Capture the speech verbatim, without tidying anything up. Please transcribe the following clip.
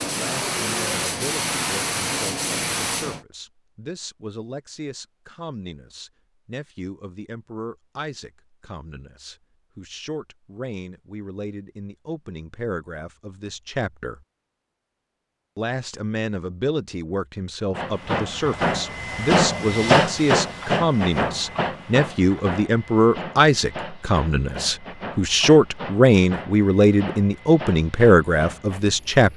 surface. This was Alexius Comnenus, nephew of the Emperor Isaac Comnenus, whose short reign we related in the opening paragraph of this chapter. Last, a man of ability worked himself up to the surface. This was Alexius Comnenus, nephew of the Emperor Isaac Comnenus, whose short reign we related in the opening paragraph of this chapter.